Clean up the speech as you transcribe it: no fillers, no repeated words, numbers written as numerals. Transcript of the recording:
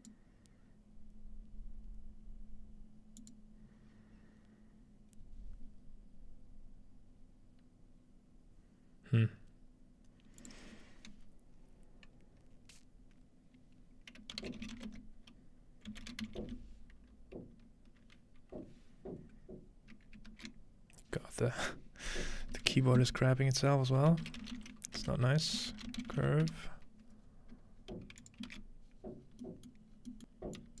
God, the keyboard is crapping itself as well. It's not nice. Curve.